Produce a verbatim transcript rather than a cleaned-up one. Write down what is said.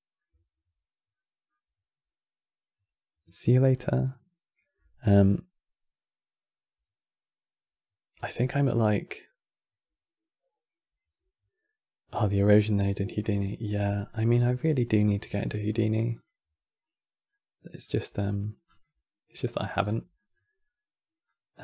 See you later. Um, I think I'm at like, oh, the erosion node in Houdini. Yeah, I mean, I really do need to get into Houdini. It's just, um, it's just that I haven't.